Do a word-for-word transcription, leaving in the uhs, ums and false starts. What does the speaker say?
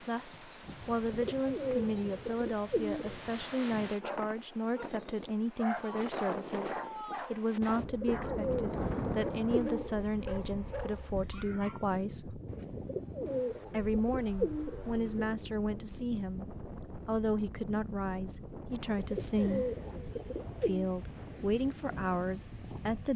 Thus, while the Vigilance Committee of Philadelphia especially neither charged nor accepted anything for their services, it was not to be expected that any of the Southern agents could afford to do likewise. Every morning when his master went to see him, although he could not rise, he tried to sing. Field, waiting for hours at the